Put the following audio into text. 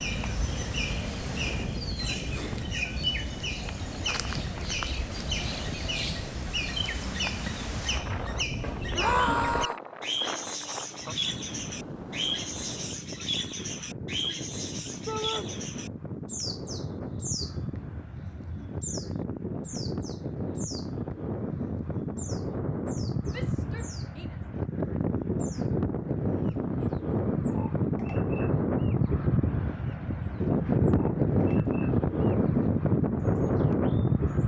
(no speech)